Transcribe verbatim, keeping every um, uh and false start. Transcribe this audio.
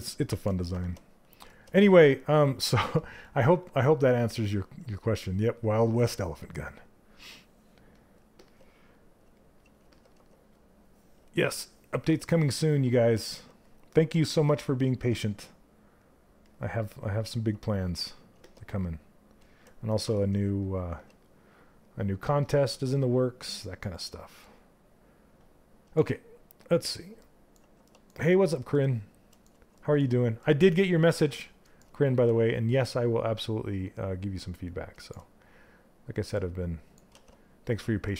it's, it's a fun design. Anyway, um, so I hope I hope that answers your your question. Yep, Wild West elephant gun. Yes, updates coming soon, you guys. Thank you so much for being patient. I have I have some big plans to come in, and also a new uh, a new contest is in the works. That kind of stuff. Okay, let's see. Hey, what's up, Corinne? How are you doing? I did get your message, Corinne, by the way, and yes, I will absolutely uh, give you some feedback. So, like I said, I've been. Thanks for your patience.